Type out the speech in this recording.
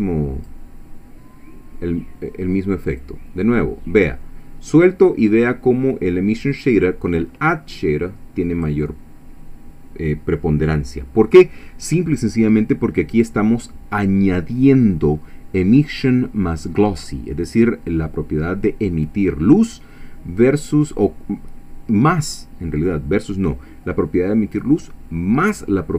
el mismo efecto. De nuevo, vea, suelto y vea cómo el Emission Shader con el Add Shader tiene mayor preponderancia. ¿Por qué? Simple y sencillamente porque aquí estamos añadiendo Emission más Glossy, es decir, la propiedad de emitir luz versus, o más, en realidad, versus no, la propiedad de emitir luz más la propiedad